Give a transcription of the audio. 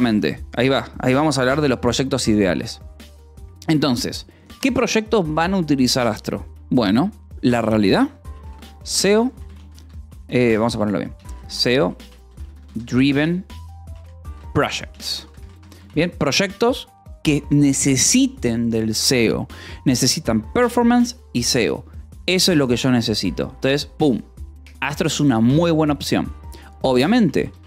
Ahí va, ahí vamos a hablar de los proyectos ideales. Entonces, ¿qué proyectos van a utilizar Astro? Bueno, la realidad, SEO, vamos a ponerlo bien, SEO Driven Projects. Bien, proyectos que necesiten del SEO, necesitan performance y SEO. Eso es lo que yo necesito. Entonces, ¡pum! Astro es una muy buena opción. Obviamente,